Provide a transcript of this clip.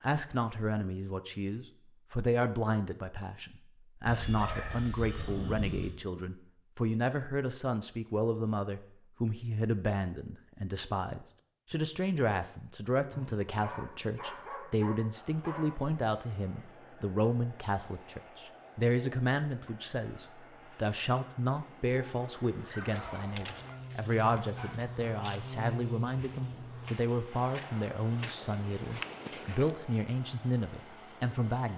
Ask not her enemies what she is, for they are blinded by passion. Ask not her ungrateful, renegade children, for you never heard a son speak well of the mother whom he had abandoned and despised. Should a stranger ask them to direct him to the Catholic Church, they would instinctively point out to him the Roman Catholic Church. There is a commandment which says, "Thou shalt not bear false witness against thy neighbor." Every object that met their eye sadly reminded them that they were far from their own sunny Italy. Built near ancient Nineveh, and from Baghdad,